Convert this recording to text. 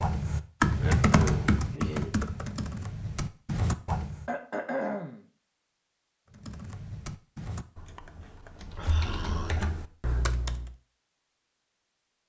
(no speech)